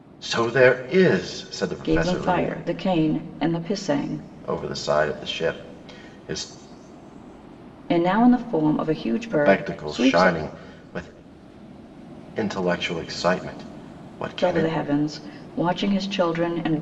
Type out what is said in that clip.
"So there is," said the Professor. Gave the fire, the cane, and the pisang over the side of the ship. And now in the form of a huge bird, spectacles shining with intellectual excitement. What can it... the heavens, watching his children and